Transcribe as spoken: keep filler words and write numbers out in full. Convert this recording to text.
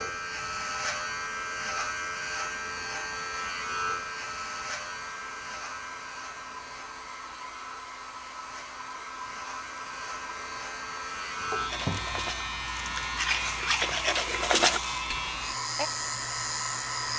(no speech)